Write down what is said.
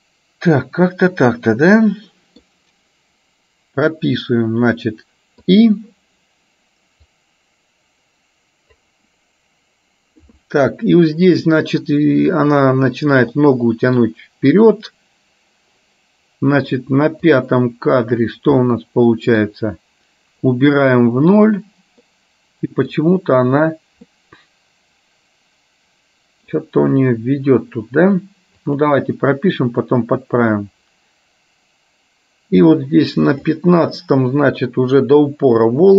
Так, как-то так-то, да? Прописываем, значит, и. Так, и вот здесь, значит, она начинает ногу тянуть вперед. Значит, на 5-м кадре что у нас получается? Убираем в 0. И почему-то она что-то у нее ведет тут, да? Ну, давайте пропишем, потом подправим. И вот здесь на 15-м, значит, уже до упора волос.